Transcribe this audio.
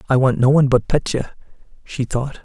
I want no one but Petya, she thought.